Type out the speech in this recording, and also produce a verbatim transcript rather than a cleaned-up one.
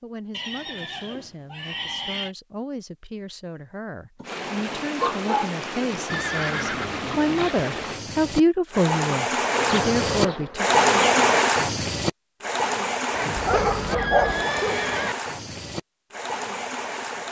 But when his mother assures him that the stars always appear so to her, and he turns to look in her face, he says, "Why, mother, how beautiful you are!" He therefore returns.